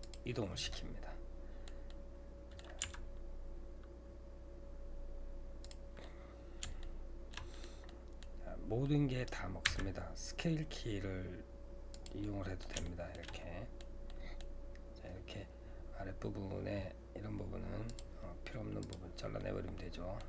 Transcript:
이동을 시킵니다. 모든 게 다 먹습니다. 스케일 키를 이용을 해도 됩니다. 이렇게. 자, 이렇게 아랫부분에 이런 부분은 필요 없는 부분 잘라내 버리면 되죠.